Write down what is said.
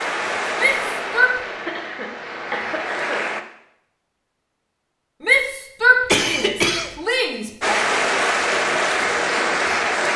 Mr. Penis, please.